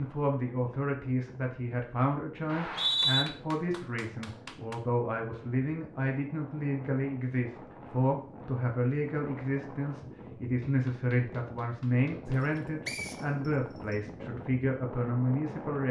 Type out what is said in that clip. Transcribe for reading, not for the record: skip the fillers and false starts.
inform the authorities that he had found a child, and for this reason, although I was living, I did not legally exist. For to have a legal existence, it is necessary that one's name, parentage and birthplace should figure upon a municipal record.